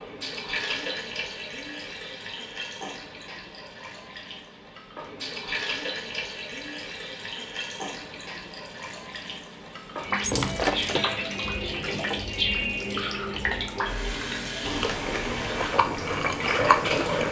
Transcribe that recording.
(no speech)